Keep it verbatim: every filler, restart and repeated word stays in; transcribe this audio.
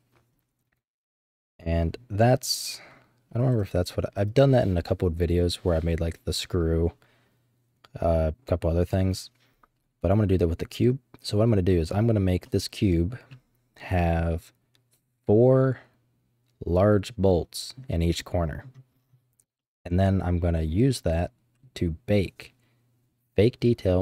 And that's, I don't remember if that's what, I've done that in a couple of videos where I made like the screw, uh, a couple other things, but I'm going to do that with the cube. So what I'm going to do is I'm going to make this cube have four large bolts in each corner. And then I'm going to use that to bake. Bake detail